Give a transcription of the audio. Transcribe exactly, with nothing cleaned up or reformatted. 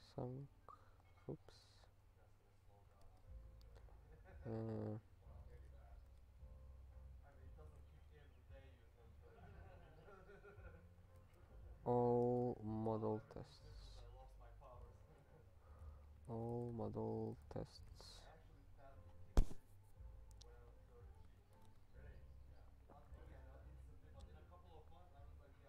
some, oops, uh, all model tests, all model tests.